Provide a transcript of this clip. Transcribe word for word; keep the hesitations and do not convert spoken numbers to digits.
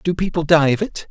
Do people die of it?